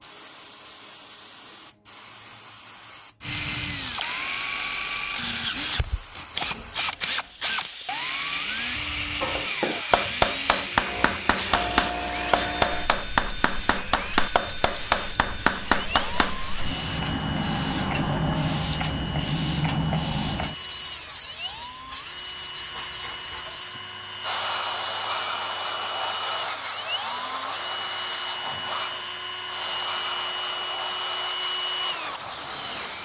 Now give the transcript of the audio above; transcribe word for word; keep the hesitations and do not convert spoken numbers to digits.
(no speech)